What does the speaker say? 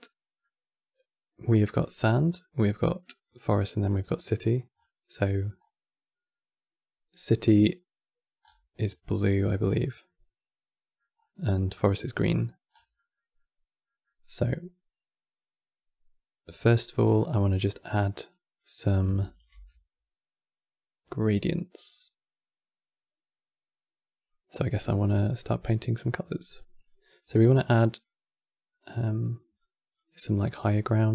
we've got sand, we've got forest, and then we've got city. So city is blue, I believe, and forest is green. So first of all, I want to just add some gradients. So I guess I want to start painting some colours. So we want to add some like higher ground.